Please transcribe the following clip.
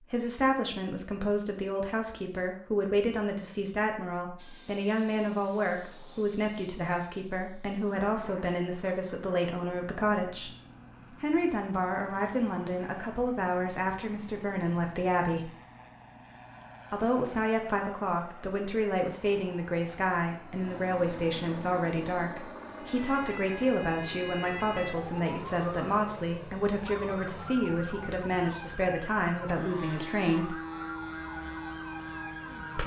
His establishment was composed of the old housekeeper, who had waited on the deceased admiral, and a young man of all work, who was nephew to the housekeeper, and who had also been in the service of the late owner of the cottage. Henry Dunbar arrived in London a couple of hours after Mr. Vernon left the Abbey. Although it was not yet 5 o'clock, the wintry light was fading in the grey sky, and in the railway station it was already dark. "He talked a great deal about you when my father told him that you'd settled at Maudsley, and would have driven over to see you if he could have managed to spare the time without losing his train."